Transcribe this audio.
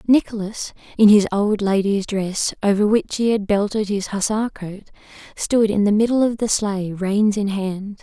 Nicholas, in his old lady's dress, over which he had belted his hussar coat, stood in the middle of the sleigh, reins in hand.